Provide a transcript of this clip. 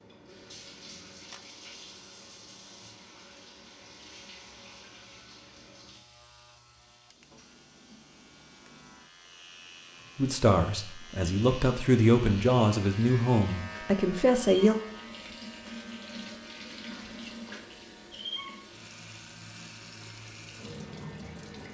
With stars, as he looked up through the open jaws of his new home. I confess I yelled.